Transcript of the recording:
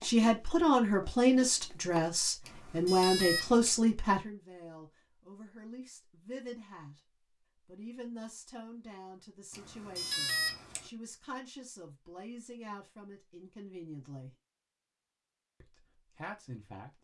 She had put on her plainest dress and wound a closely patterned veil over her least vivid hat. But even thus toned down to the situation, she was conscious of blazing out from it inconveniently. Hats, in fact,